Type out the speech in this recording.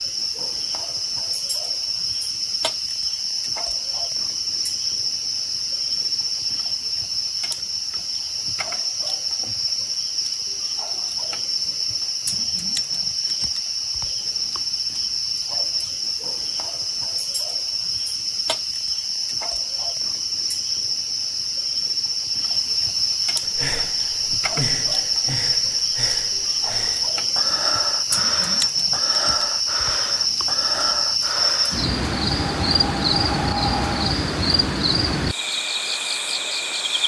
(no speech)